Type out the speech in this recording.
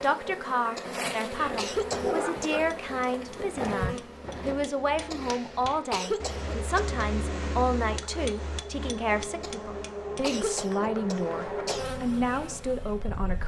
Dr. Carr, their padre, was a dear, kind, busy man who was away from home all day and sometimes all night too, taking care of sick people. Big sliding door, and now stood open on a